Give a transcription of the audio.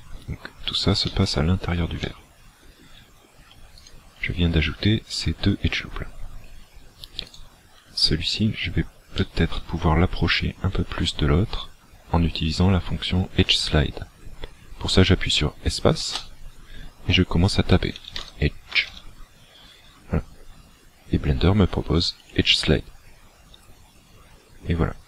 Donc, tout ça se passe à l'intérieur du verre. Je viens d'ajouter ces deux edge loops là. Celui-ci, je vais peut-être pouvoir l'approcher un peu plus de l'autre en utilisant la fonction edge slide. Pour ça, j'appuie sur espace et je commence à taper edge. Voilà. Et Blender me propose edge slide. Et voilà,